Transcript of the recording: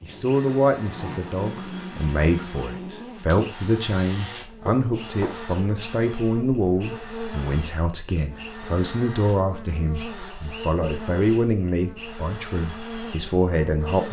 He saw the whiteness of the dog and made for it, felt for the chain, unhooked it from the staple in the wall, and went out again, closing the door after him, and followed very willingly by True, his forehead and hot